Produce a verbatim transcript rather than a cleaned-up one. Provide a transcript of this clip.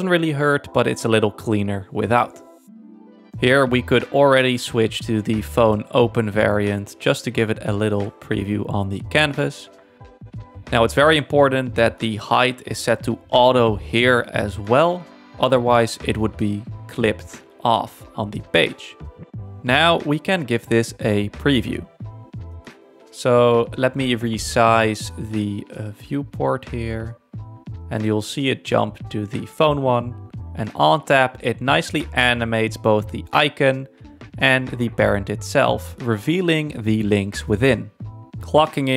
Doesn't really hurt, but it's a little cleaner without. Here we could already switch to the phone open variant just to give it a little preview on the canvas. Now it's very important that the height is set to auto here as well, otherwise it would be clipped off on the page. Now we can give this a preview. So let me resize the uh, viewport here, and you'll see it jump to the phone one. And on tap, it nicely animates both the icon and the parent itself, revealing the links within. Clocking